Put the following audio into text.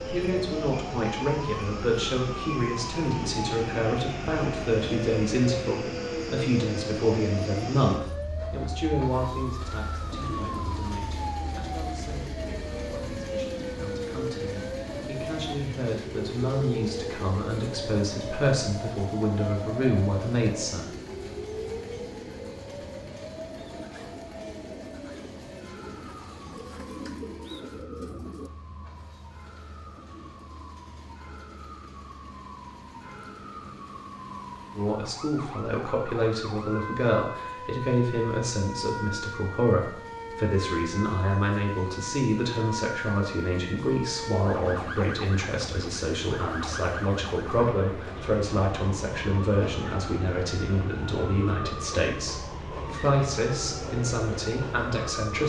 Periods were not quite regular, but show a curious tendency to occur at about 30 days interval, a few days before the end of every month. It was during one of these attacks that he died underneath. At about the same period when his mission to counter-hunting, he casually heard that Munn used to come and expose his person before the window of a room where the maids sat. Or a schoolfellow copulating with a little girl, it gave him a sense of mystical horror. For this reason, I am unable to see that homosexuality in ancient Greece, while of great interest as a social and psychological problem, throws light on sexual inversion as we know it in England or the United States. Phthisis, insanity, and eccentricity